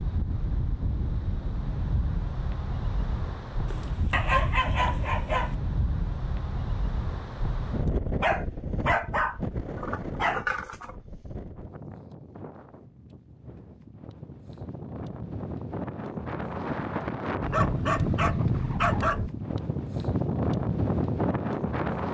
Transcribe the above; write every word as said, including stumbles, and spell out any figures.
(no speech)